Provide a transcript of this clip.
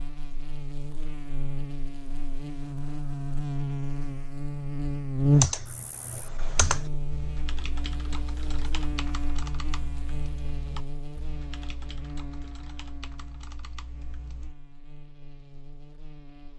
(no speech)